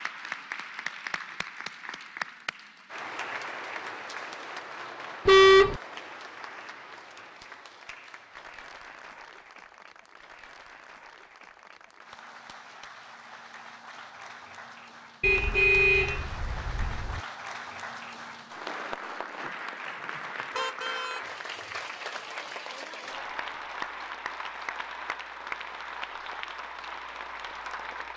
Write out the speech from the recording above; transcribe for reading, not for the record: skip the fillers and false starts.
(no speech)